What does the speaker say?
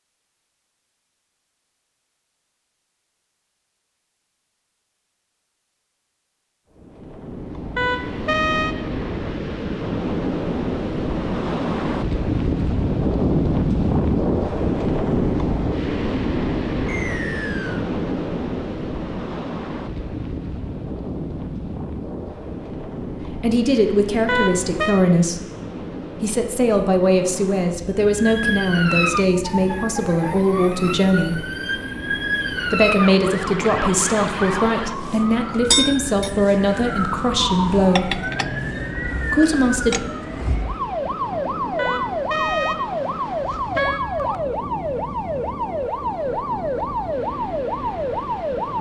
And he did it with characteristic thoroughness. He set sail by way of Suez, but there was no canal in those days to make possible an all-water journey. The beggar made as if to drop his staff forthright, and Nat lifted himself for another and crushing blow. Quartermaster...